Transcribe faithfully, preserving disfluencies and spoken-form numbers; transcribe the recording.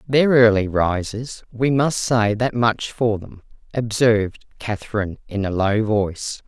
They're early risers. We must say that much for them," observed Catherine in a low voice.